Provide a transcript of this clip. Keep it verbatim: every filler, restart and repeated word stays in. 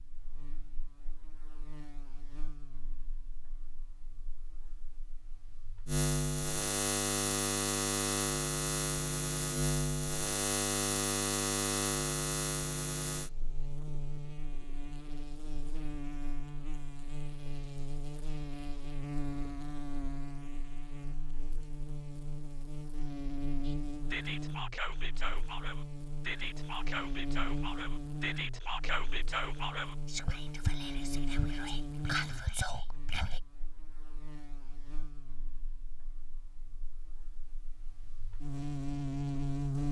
Delete Marco tomorrow. Delete Marco tomorrow. Delete Marco tomorrow. Screen to verleden is en we read. Gaan we zo.